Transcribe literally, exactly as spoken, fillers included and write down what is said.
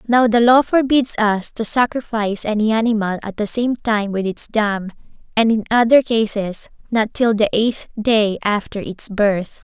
Now the law forbids us to sacrifice any animal at the same time with its dam, and in other cases, not till the eighth day after its birth.